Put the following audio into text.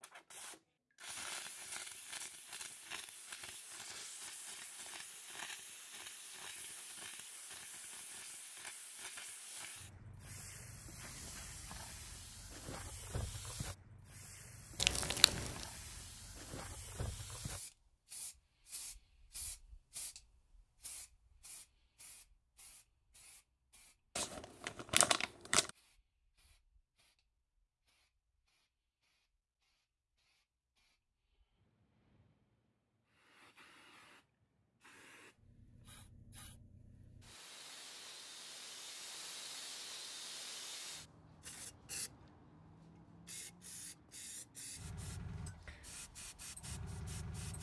(no speech)